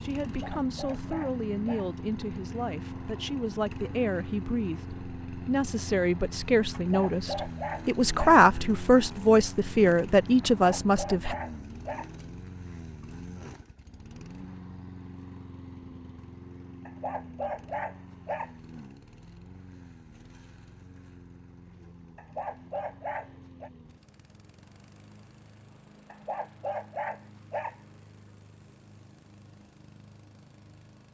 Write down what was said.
She had become so thoroughly annealed into his life that she was like the air he breathed, necessary but scarcely noticed. It was Kraft who first voiced the fear that each of us must have